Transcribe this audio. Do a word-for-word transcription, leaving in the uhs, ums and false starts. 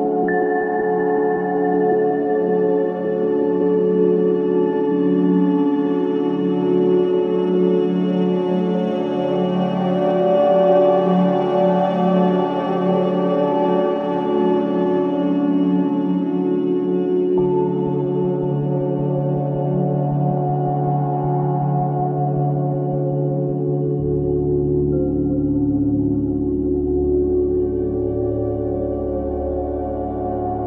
(no speech)